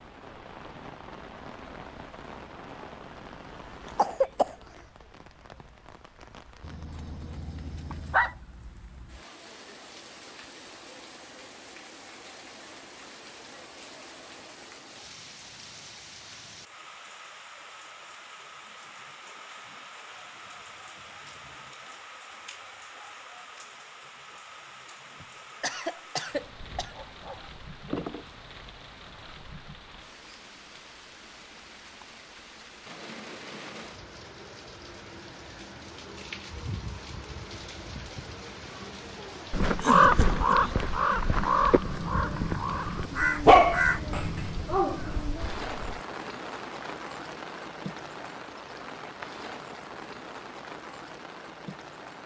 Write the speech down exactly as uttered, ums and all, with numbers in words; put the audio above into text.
(no speech)